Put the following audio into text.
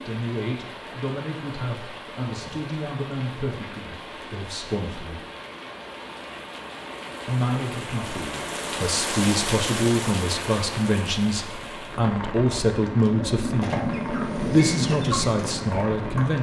Anyway, Dominic would have understood the younger man perfectly, though scornfully. A man of the country, as free as possible from his class conventions and all settled modes of thinking. This is not a side snarl at convention.